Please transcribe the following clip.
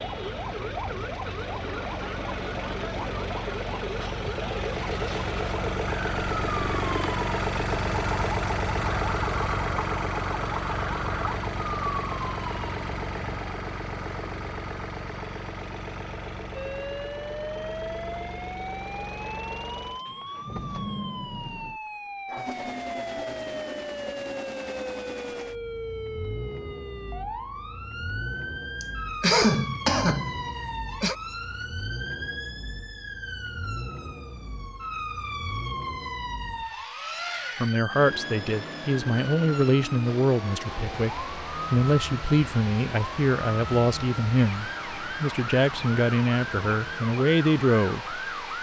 From their hearts they did. He is my only relation in the world, Mr. Pickwick, and unless you plead for me, I fear I have lost even him. Mr. Jackson got in after her, and away they drove.